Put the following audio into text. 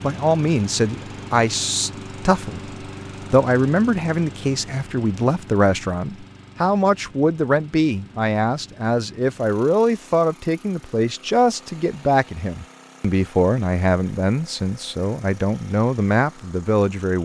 by all means, said I stuffled, though I remembered having the case after we'd left the restaurant. How much would the rent be? I asked, as if I really thought of taking the place just to get back at him. Before, and I haven't been since, so I don't know the map of the village very well.